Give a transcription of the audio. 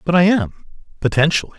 But I am, potentially.